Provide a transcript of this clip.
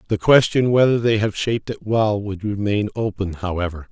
The question whether they have shaped it well would remain open, however.